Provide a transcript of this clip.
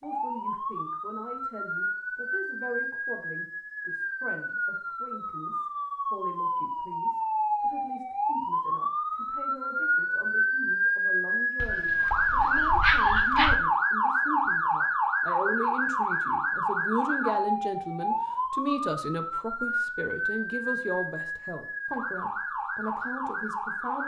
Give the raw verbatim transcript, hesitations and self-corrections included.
What will you think when I tell you that this very quarrelling, this friend, acquaintance, call him what you please, but at least intimate enough to pay her a visit on the eve of a long journey, was now found murdered in the sleeping car? I only entreat you, as a good and gallant gentleman, to meet us in a proper spirit and give us your best help. Conqueror, on account of his profound